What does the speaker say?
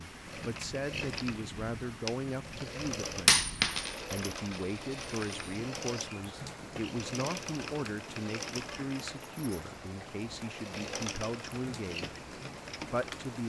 but said that he was rather going up to view the place, and if he waited for his reinforcements, it was not in order to make victory secure in case he should be compelled to engage, but to be